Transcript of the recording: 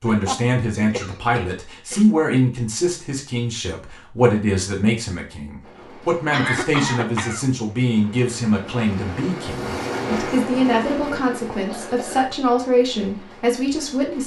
To understand his answer to Pilate, see wherein consists his kingship, what it is that makes him a king. What manifestation of his essential being gives him a claim to be king? It is the inevitable consequence of such an alteration as we just witnessed